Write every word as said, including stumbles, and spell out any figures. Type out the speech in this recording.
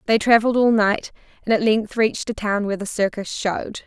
They travelled all night, and at length reached a town where the circus showed.